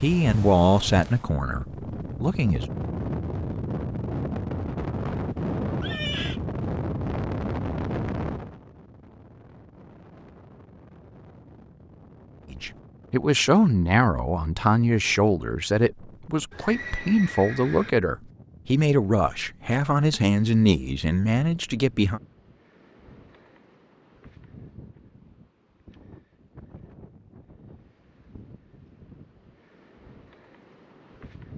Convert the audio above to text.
He and Wall sat in a corner, looking as it was so narrow on Tanya's shoulders that it was quite painful to look at her. He made a rush, half on his hands and knees, and managed to get behind.